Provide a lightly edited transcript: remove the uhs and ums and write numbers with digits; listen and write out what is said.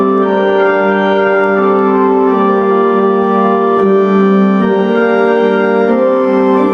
(no speech)